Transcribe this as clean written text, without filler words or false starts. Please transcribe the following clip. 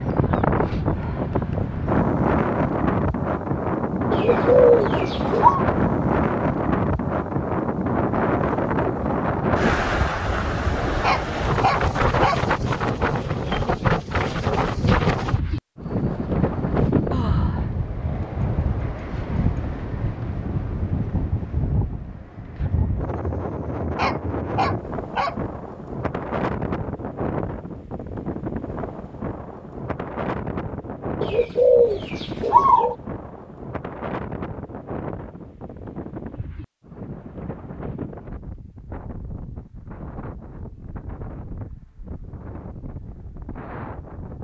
(no speech)